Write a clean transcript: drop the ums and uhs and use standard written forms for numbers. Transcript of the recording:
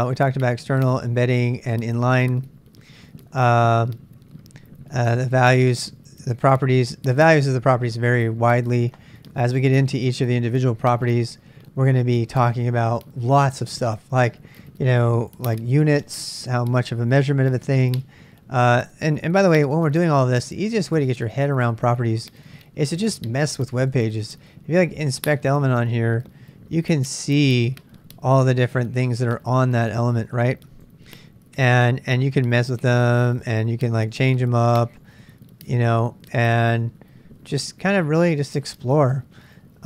We talked about external embedding and inline. The values of the properties vary widely. As we get into each of the individual properties, we're going to be talking about lots of stuff, like, you know, like units, how much of a measurement of a thing. And by the way, when we're doing all of this, the easiest way to get your head around properties is to just mess with web pages. If you like inspect element on here, you can see all the different things that are on that element, right? And you can mess with them, and you can like change them up, you know, and just kind of really just explore.